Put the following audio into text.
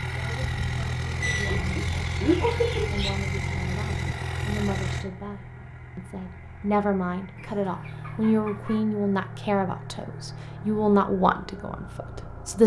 and wanted to turn it off. And the mother stood by and said, "Never mind, cut it off. When you're a queen, you will not care about toes. You will not want to go on foot." So